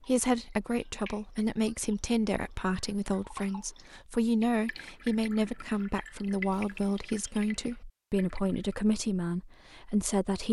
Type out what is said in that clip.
He has had a great trouble, and it makes him tender at parting with old friends, for you know he may never come back from the wild world he is going to. Been appointed a committee man, and said that he